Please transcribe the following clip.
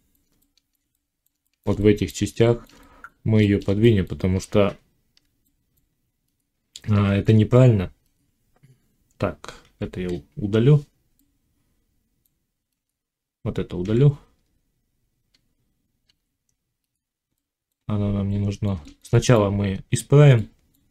Вот в этих частях мы ее подвинем, потому что это неправильно. Так, это я удалю. Вот это удалю. Она нам не нужна. Сначала мы исправим